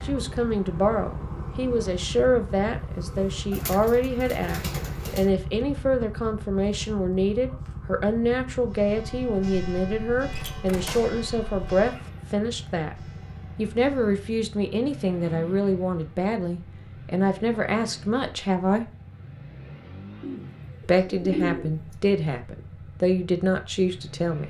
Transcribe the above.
She was coming to borrow. He was as sure of that as though she already had asked, and if any further confirmation were needed, her unnatural gaiety when he admitted her and the shortness of her breath finished that. "You've never refused me anything that I really wanted badly, and I've never asked much, have I?" "Expected to happen did happen, though you did not choose to tell me."